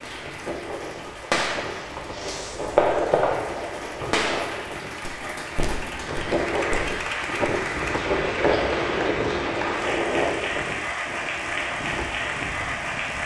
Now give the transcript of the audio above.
(no speech)